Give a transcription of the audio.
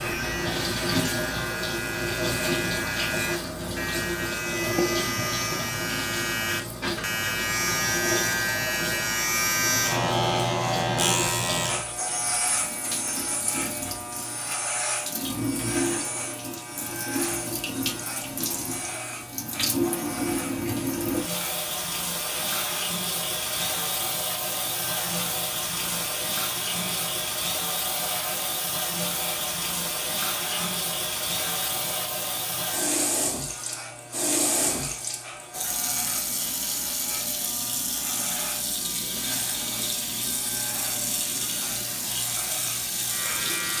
(no speech)